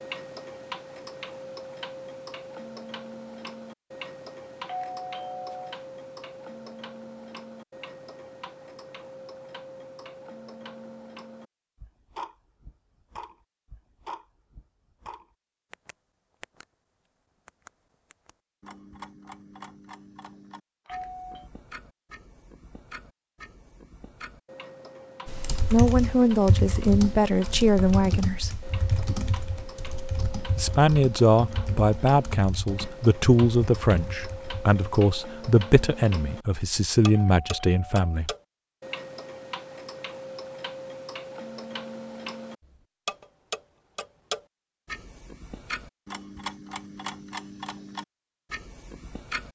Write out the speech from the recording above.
No one who indulges in better cheer than wagoners. Spaniards are, by bad counsels, the tools of the French, and of course the bitter enemy of His Sicilian Majesty and family.